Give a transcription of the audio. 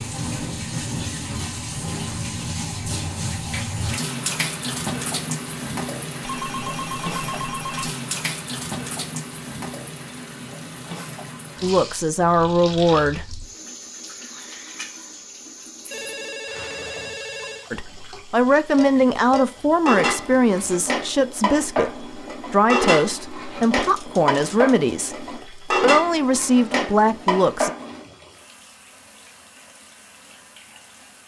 Looks as our reward. By recommending out of former experiences ship's biscuit, dry toast, and popcorn as remedies, but only received black looks